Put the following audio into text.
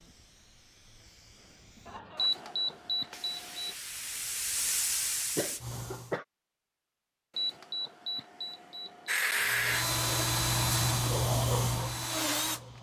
(no speech)